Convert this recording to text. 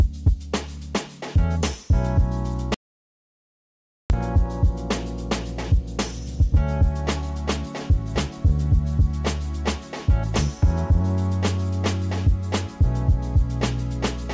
(no speech)